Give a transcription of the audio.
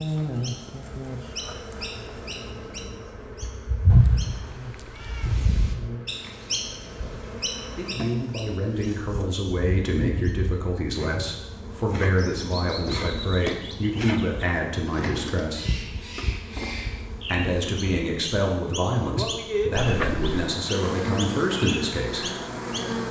By rending kernels away to make your difficulties less. Forbear this violence, I pray, you do but add to my distress. And as to being expelled with violence, that event would necessarily come first in this case.